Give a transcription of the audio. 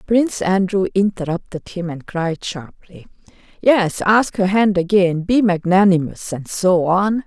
Prince Andrew interrupted him and cried sharply, "Yes, ask her hand again, be magnanimous, and so on."